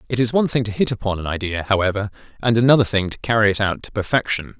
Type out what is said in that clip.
It is one thing to hit upon an idea, however, and another thing to carry it out to perfection.